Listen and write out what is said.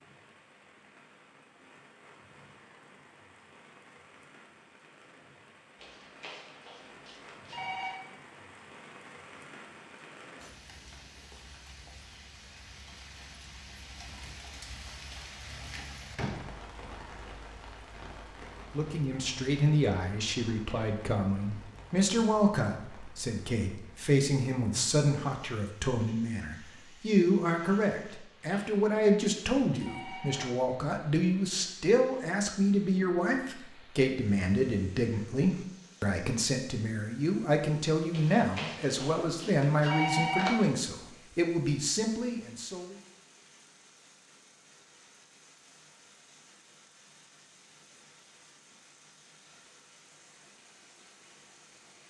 Looking him straight in the eyes, she replied calmly. "Mr. Walcott," said Kate, facing him with sudden hauteur of tone and manner, "you are correct. After what I have just told you, Mr. Walcott, do you still ask me to be your wife?" Kate demanded indignantly. "I consent to marry you. I can tell you now, as well as then, my reason for doing so. It will be simply and solely..."